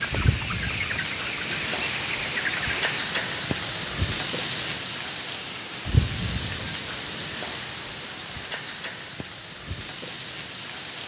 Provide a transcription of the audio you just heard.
(no speech)